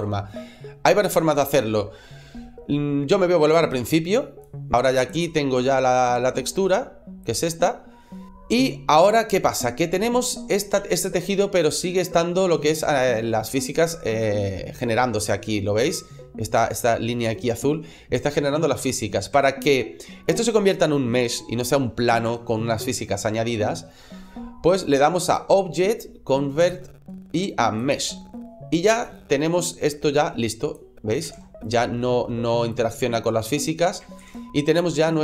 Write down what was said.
Hay varias formas de hacerlo. Yo me voy a volver al principio. Ahora ya aquí tengo ya la textura, que es esta. Y ahora, ¿qué pasa? Que tenemos este tejido, pero sigue estando lo que es las físicas generándose aquí, ¿lo veis? Esta línea aquí azul está generando las físicas. Para que esto se convierta en un mesh y no sea un plano con unas físicas añadidas, pues le damos a Object, Convert y a Mesh. Y ya tenemos esto ya listo, ¿veis? Ya no interacciona con las físicas y tenemos ya